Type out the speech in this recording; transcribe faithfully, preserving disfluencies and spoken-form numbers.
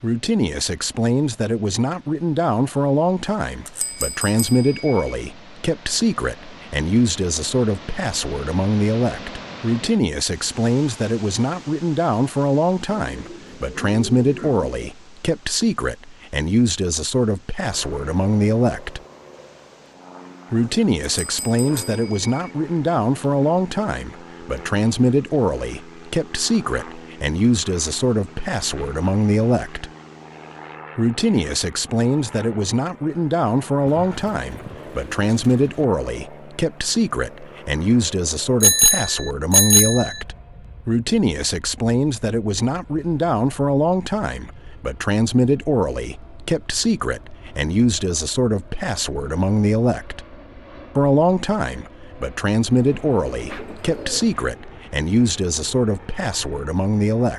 Rutinius explains that it was not written down for a long time, but transmitted orally, kept secret, and used as a sort of password among the elect. Rutinius explains that it was not written down for a long time, but transmitted orally, kept secret, and used as a sort of password among the elect. Rutinius explains that it was not written down for a long time, but transmitted orally, kept secret, and used as a sort of password among the elect. Rutinius explains that it was not written down for a long time, but transmitted orally, kept secret, and used as a sort of password among the elect. Rutinius explains that it was not written down for a long time, but transmitted orally, kept secret, and used as a sort of password among the elect. For a long time, but transmitted orally, kept secret, and used as a sort of password among the elect.